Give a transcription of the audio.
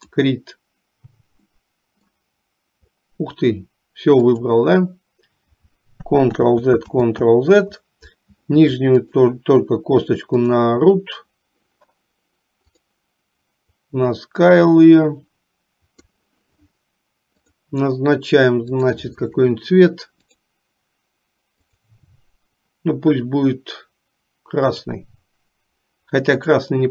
Крит. Ух ты, все выбрал, да? Ctrl-Z, Ctrl-Z. Нижнюю только косточку на root. На scale ее. Назначаем, значит, какой-нибудь цвет. Ну, пусть будет красный. Хотя красный не